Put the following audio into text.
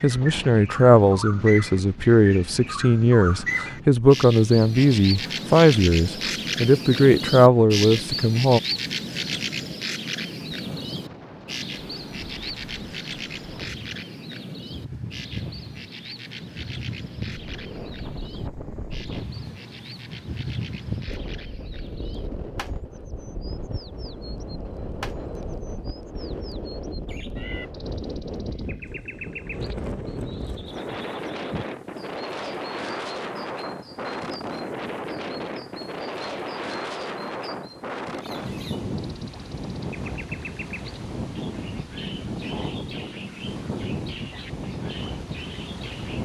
His missionary travels embraces a period of 16 years, his book on the Zambezi, 5 years, and if the great traveler lives to come home.